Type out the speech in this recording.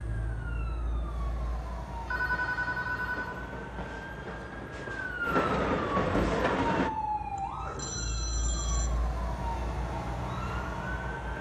(no speech)